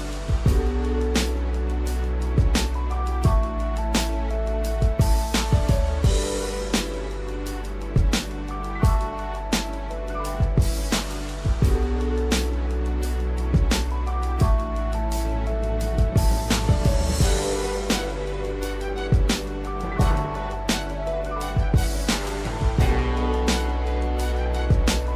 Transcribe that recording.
(no speech)